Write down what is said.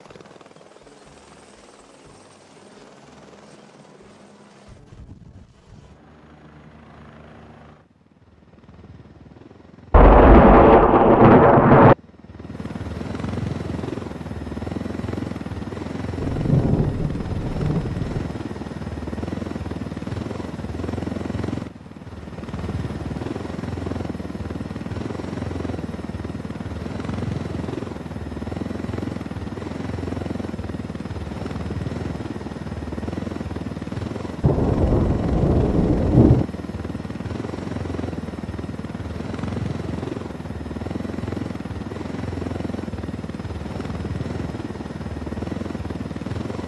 (no speech)